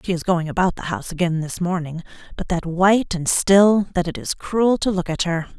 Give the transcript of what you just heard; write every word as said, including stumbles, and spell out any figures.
He is going about the house again this morning, but that white and still that it is cruel to look at her.